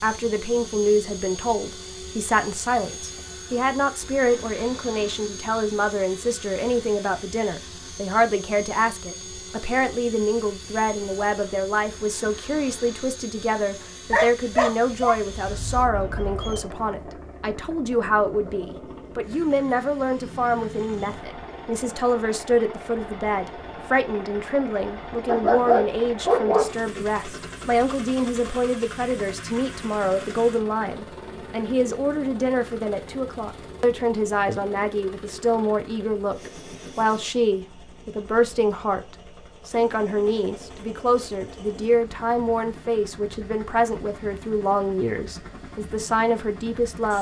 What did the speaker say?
After the painful news had been told, he sat in silence. He had not spirit or inclination to tell his mother and sister anything about the dinner. They hardly cared to ask it. Apparently, the mingled thread in the web of their life was so curiously twisted together that there could be no joy without a sorrow coming close upon it. I told you how it would be, but you men never learned to farm with any method. Mrs. Tulliver stood at the foot of the bed, frightened and trembling, looking worn and aged from disturbed rest. My Uncle Dean has appointed the creditors to meet tomorrow at the Golden Lion, and he has ordered a dinner for them at 2 o'clock. Father turned his eyes on Maggie with a still more eager look, while she, with a bursting heart, sank on her knees to be closer to the dear, time-worn face which had been present with her through long years, as the sign of her deepest love.